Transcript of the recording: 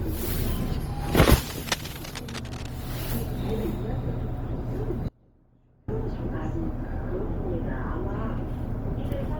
(no speech)